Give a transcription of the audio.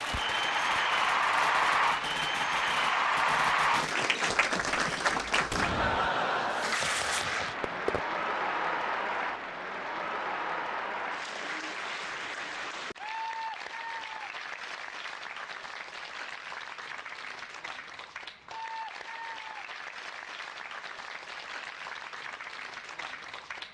(no speech)